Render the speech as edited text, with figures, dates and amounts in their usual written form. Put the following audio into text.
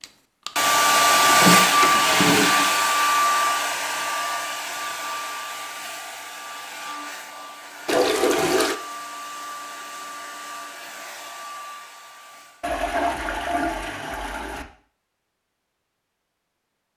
(no speech)